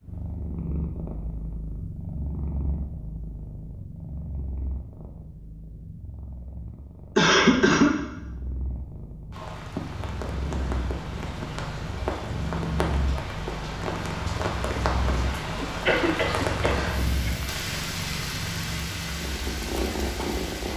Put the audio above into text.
(no speech)